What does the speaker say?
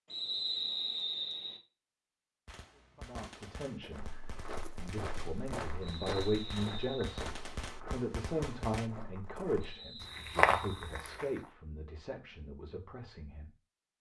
Mark's attention and just tormented him by awakening jealousy, and at the same time encouraged him with hope of escape from the deception that was oppressing him.